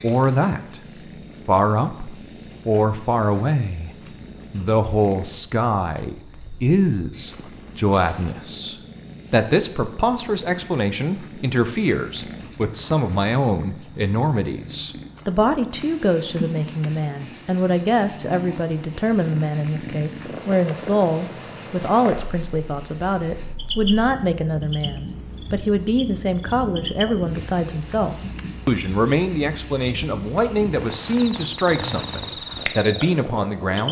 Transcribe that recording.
or that, far up or far away. The whole sky is gelatinous. That this preposterous explanation interferes with some of my own enormities. The body too goes to the making the man, and would I guess to everybody determine the man in this case, wherein the soul, with all its princely thoughts about it, would not make another man, but he would be the same cobbler to everyone besides himself. Illusion remained the explanation of lightning that was seen to strike something that had been upon the ground